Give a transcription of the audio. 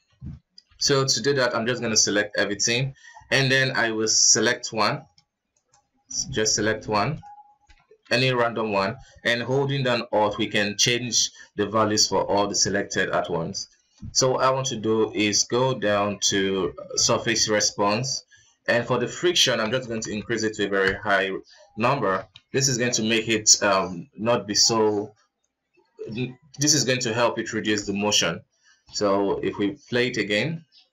So to do that, I'm just going to select everything, and then I will select one. Just select one, any random one, and holding down Alt, we can change the values for all the selected at once. So what I want to do is go down to surface response, and for the friction, I'm just going to increase it to a very high number. This is going to make it not be so. This is going to help it reduce the motion. So if we play it again,